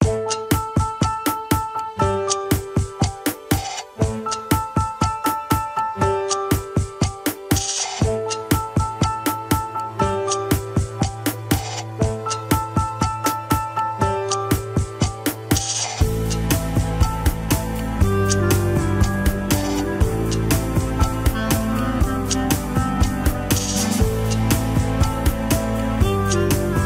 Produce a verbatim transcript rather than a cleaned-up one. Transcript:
(no speech)